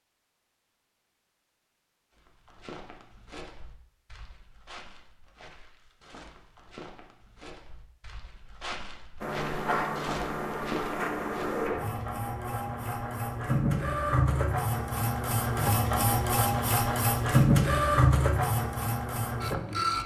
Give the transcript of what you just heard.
(no speech)